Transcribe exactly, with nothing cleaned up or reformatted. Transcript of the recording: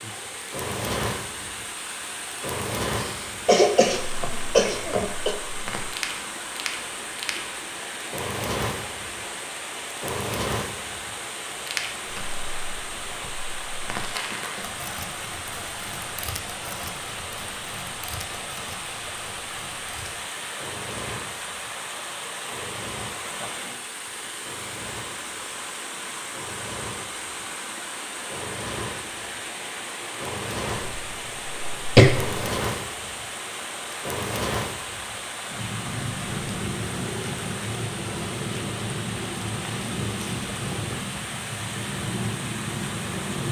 (no speech)